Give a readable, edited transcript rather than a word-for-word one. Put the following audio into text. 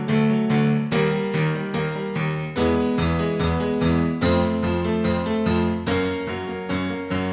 (no speech)